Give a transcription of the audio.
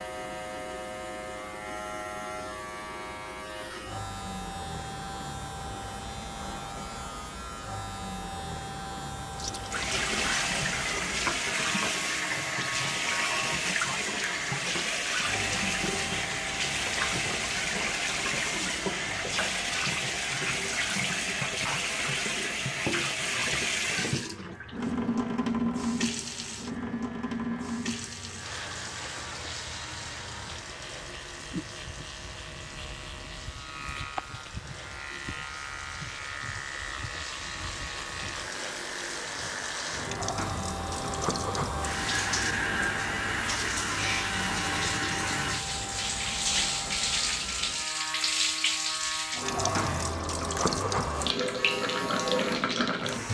(no speech)